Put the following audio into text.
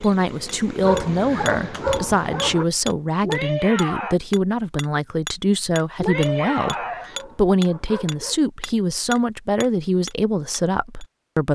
Poor Knight was too ill to know her. Besides, she was so ragged and dirty that he would not have been likely to do so had he been well. But when he had taken the soup, he was so much better that he was able to sit up.